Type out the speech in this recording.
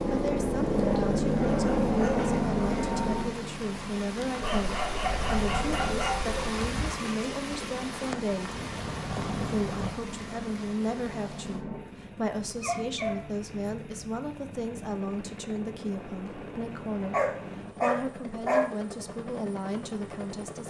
But there's something about you, Rachel. I always have loved to tell you the truth whenever I can. And the truth is that for reasons you may understand someday, though I hope to heaven you'll never have to, my association with those men is one of the things I long to turn the key upon. In a corner, while her companion went to spool a line to the Countess de